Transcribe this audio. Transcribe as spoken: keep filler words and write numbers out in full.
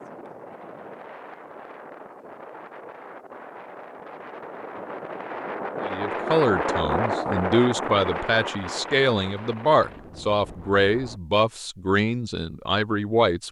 Of colored tones induced by the patchy scaling of the bark. Soft grays, buffs, greens, and ivory whites